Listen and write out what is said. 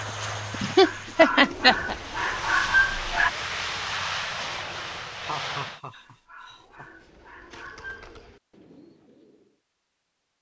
Ha ha ha ha.